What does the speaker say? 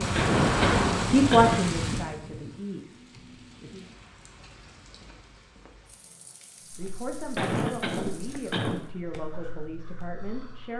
Keep watching this side to the east. Report them by telephone immediately to your local police department, sheriff.